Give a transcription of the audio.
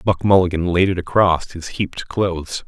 Buck Mulligan laid it across his heaped clothes.